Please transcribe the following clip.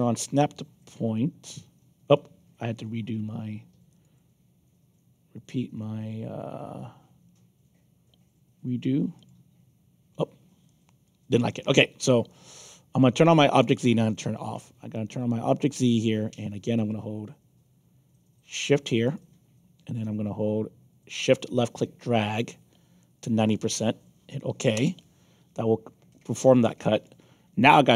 on snap to point. Oh, I had to repeat my redo. Oh, didn't like it. Okay, so I'm going to turn on my Object Z, now I'm going to turn it off. I'm going to turn on my Object Z here, and again, I'm going to hold Shift here, and then I'm going to hold Shift left-click drag to 90%, hit OK. That will perform that cut. Now I got